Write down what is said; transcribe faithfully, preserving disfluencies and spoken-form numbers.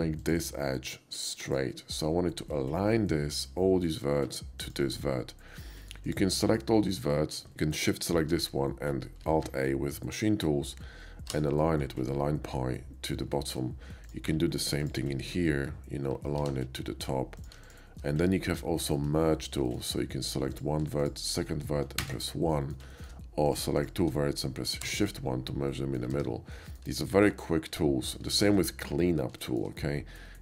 Make this edge straight. So I wanted to align this, all these verts to this vert. You can select all these verts, you can shift select this one and Alt A with machine tools and align it with align pi to the bottom. You can do the same thing in here, you know, align it to the top. And then you can have also merge tools. So you can select one vert, second vert and press one, or select two verts and press shift one to merge them in the middle. These are very quick tools. The same with cleanup tool, okay?